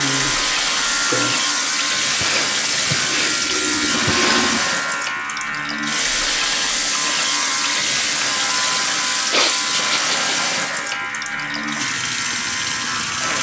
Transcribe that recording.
Okay.